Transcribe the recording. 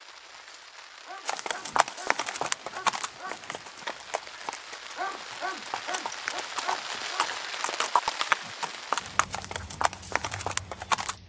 (no speech)